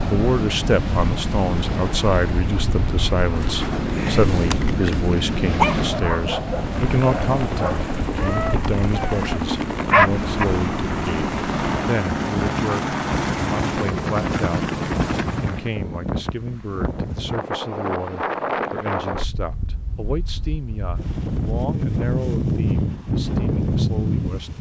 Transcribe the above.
The warder's step on the stones outside reduced them to silence. Suddenly his voice came up the stairs. "I cannot come, Tom." Ken put down his brushes and went slowly to the gate. Then, with a jerk, the monoplane flattened out and came like a skimming bird to the surface of the water. Her engines stopped. A white steam yacht, long and narrow of beam, was steaming slowly westward.